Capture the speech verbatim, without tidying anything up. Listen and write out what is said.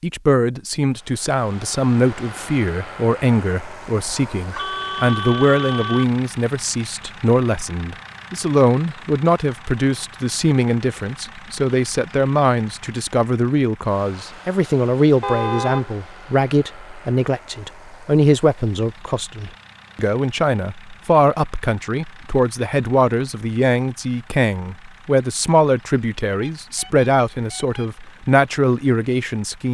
Each bird seemed to sound some note of fear or anger or seeking, and the whirling of wings never ceased nor lessened. This alone would not have produced the seeming indifference, so they set their minds to discover the real cause. Everything on a real brave is ample, ragged, and neglected. Only his weapons are costly. Go in China, far up country, towards the headwaters of the Yangtze Kiang, where the smaller tributaries spread out in a sort of natural irrigation scheme.